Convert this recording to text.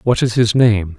What is his name?